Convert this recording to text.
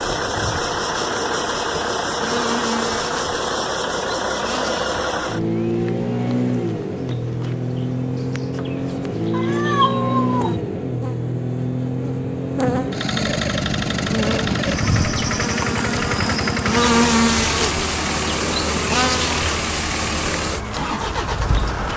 (no speech)